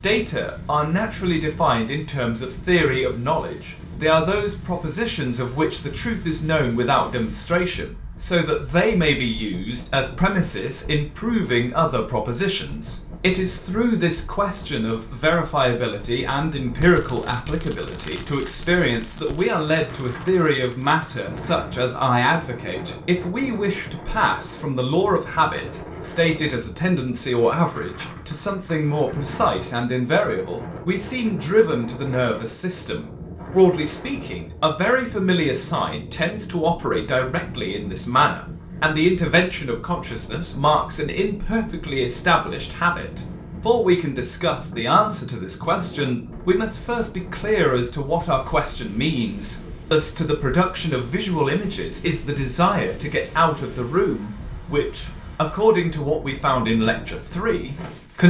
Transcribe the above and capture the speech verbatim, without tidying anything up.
Data are naturally defined in terms of theory of knowledge. They are those propositions of which the truth is known without demonstration, so that they may be used as premises in proving other propositions. It is through this question of verifiability and empirical applicability to experience that we are led to a theory of matter such as I advocate. If we wish to pass from the law of habit, stated as a tendency or average, to something more precise and invariable, we seem driven to the nervous system. Broadly speaking, a very familiar sign tends to operate directly in this manner, and the intervention of consciousness marks an imperfectly established habit. Before we can discuss the answer to this question, we must first be clear as to what our question means. As to the production of visual images is the desire to get out of the room, which, according to what we found in Lecture three,